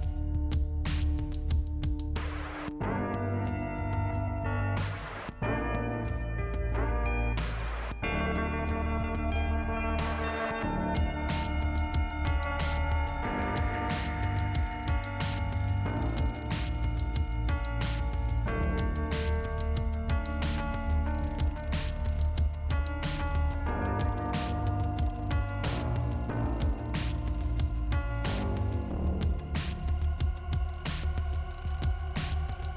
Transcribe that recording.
(no speech)